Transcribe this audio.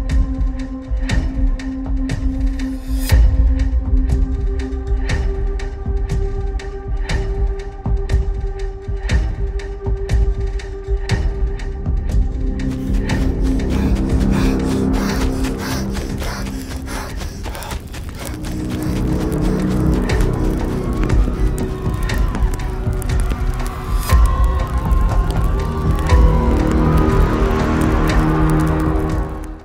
(no speech)